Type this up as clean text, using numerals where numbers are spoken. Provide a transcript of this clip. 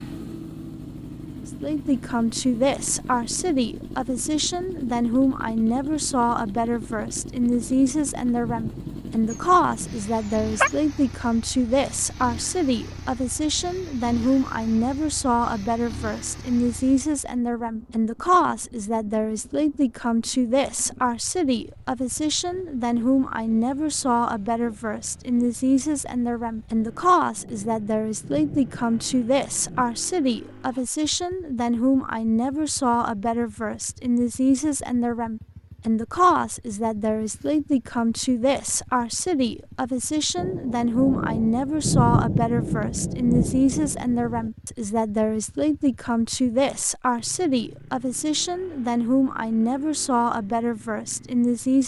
lately come to this, our city, a physician than whom I never saw a better versed in diseases and their remedies. And the cause is that there is lately come to this, our city, a physician than whom I never saw a better versed in diseases and their remedies. And the cause is that there is lately come to this, our city, a physician than whom I never saw a better versed in diseases and their remedies. And the cause is that there is lately come to this, our city, a physician than whom I never saw a better versed in diseases and their remedies. And the cause is that there is lately come to this, our city, a physician than whom I never saw a better versed in diseases and their remedies. Is that there is lately come to this, our city, a physician than whom I never saw a better versed in diseases